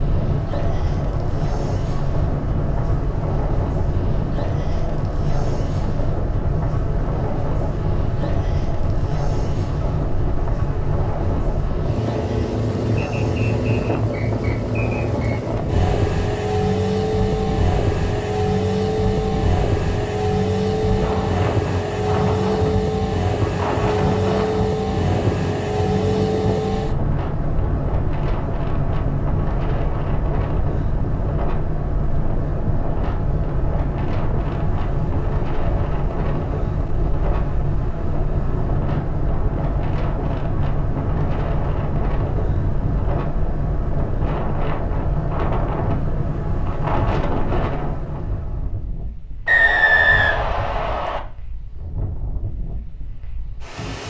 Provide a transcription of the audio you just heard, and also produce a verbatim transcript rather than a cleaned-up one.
(no speech)